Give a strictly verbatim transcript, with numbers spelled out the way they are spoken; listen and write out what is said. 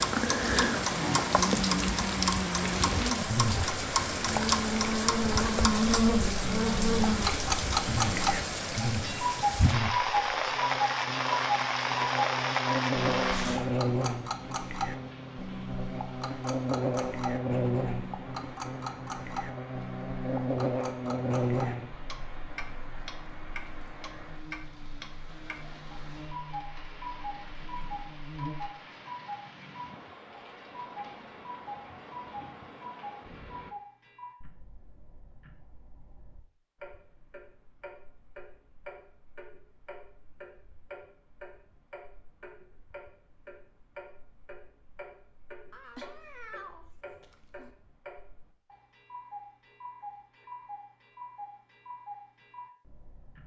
(no speech)